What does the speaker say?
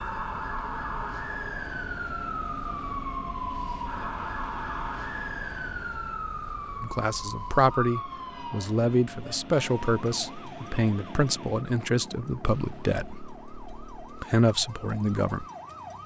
Classes of property was levied for the special purpose of paying the principal and interest of the public debt and of supporting the government.